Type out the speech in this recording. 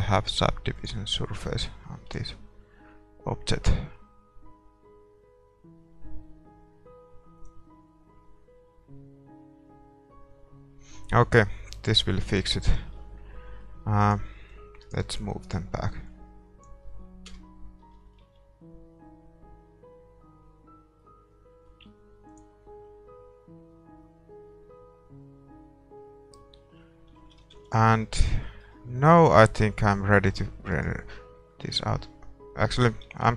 have subdivision surface on this object. Okay, this will fix it. Let's move them back. And now I think I'm ready to render this out. Actually, I'm